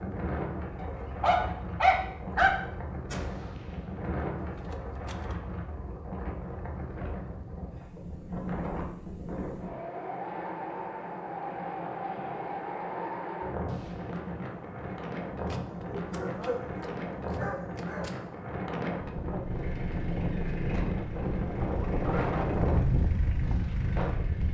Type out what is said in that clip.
(no speech)